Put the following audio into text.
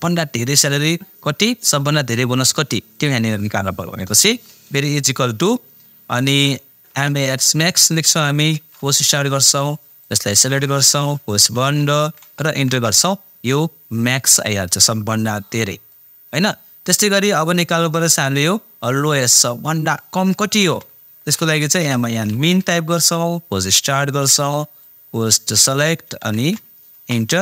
भन्दा धेरै स्यालेरी कति सबभन्दा धेरै बोनस कति त्यो यहाँनिर निकाल्न पर्यो भनेपछि भेरी इक्वल टु अनि एमएक्स म्याक्स लेख्छौँ हामी पोस्ट स्टार्ट गर्छौँ यसलाई सेलेक्ट गर्छौँ पोस्ट बन्द र इन्टर गर्छौँ यो म्याक्स आइहाल्छ सबभन्दा धेरै हैन त्यस्तै गरी अब निकाल्नु पर्छ हामीले यो लोएस्ट सबभन्दा कम कति हो त्यसको लागि चाहिँ यहाँ मिन टाइप गर्छौँ पोस्ट स्टार्ट गर्छौँ पोस्ट सेलेक्ट अनि इन्टर